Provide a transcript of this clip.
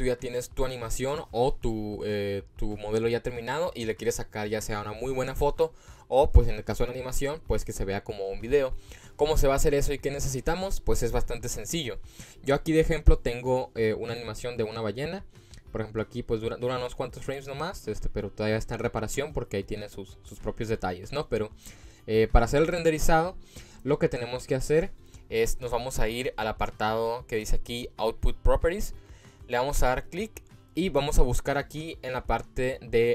tú ya tienes tu animación o tu modelo ya terminado y le quieres sacar ya sea una muy buena foto o pues en el caso de la animación pues que se vea como un video. ¿Cómo se va a hacer eso y qué necesitamos? Pues es bastante sencillo. Yo aquí de ejemplo tengo una animación de una ballena. Por ejemplo aquí pues dura unos cuantos frames nomás, pero todavía está en reparación porque ahí tiene sus propios detalles, ¿no? Pero para hacer el renderizado lo que tenemos que hacer es nos vamos a ir al apartado que dice aquí Output Properties. Le vamos a dar clic y vamos a buscar aquí en la parte de